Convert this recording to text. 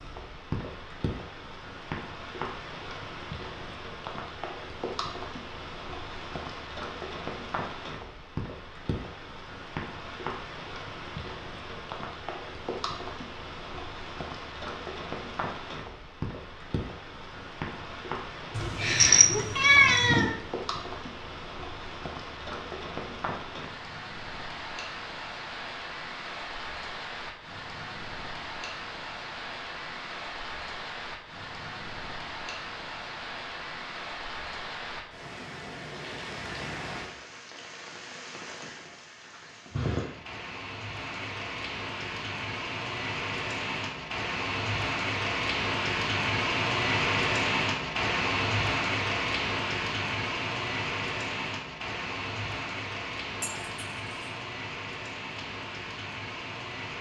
(no speech)